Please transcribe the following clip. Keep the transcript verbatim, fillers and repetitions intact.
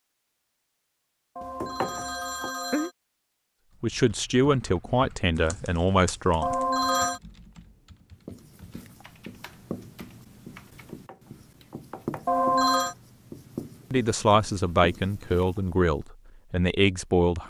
which should stew until quite tender and almost dry. The slices of bacon curled and grilled, and the eggs boiled